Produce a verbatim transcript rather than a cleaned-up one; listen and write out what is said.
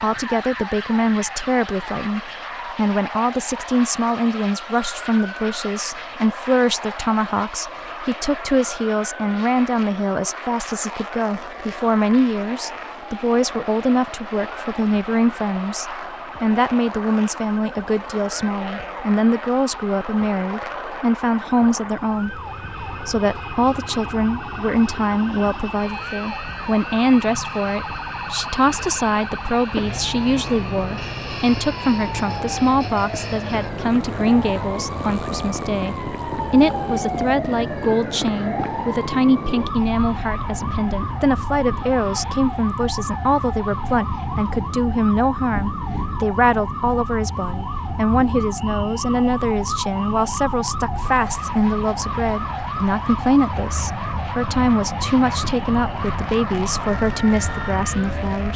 Altogether, the baker man was terribly frightened, and when all the sixteen small Indians rushed from the bushes and flourished their tomahawks, he took to his heels and ran down the hill as fast as he could go. Before many years, the boys were old enough to work for the neighboring farmers, and that made the woman's family a good deal smaller. And then the girls grew up and married, and found homes of their own, so that all the children were in time well provided for. When Anne dressed for it, she tossed aside the pearl beads she usually wore, and took from her trunk the small box that had come to Green Gables on Christmas Day. In it was a thread-like gold chain with a tiny pink enamel heart as a pendant. Then a flight of arrows came from the bushes, and although they were blunt and could do him no harm, they rattled all over his body, and one hit his nose and another his chin, while several stuck fast in the loaves of bread. She did not complain at this. Her time was too much taken up with the babies for her to miss the grass and the flowers.